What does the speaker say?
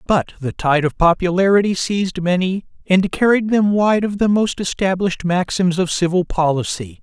But the tide of popularity seized many and carried them wide of the most established maxims of civil policy,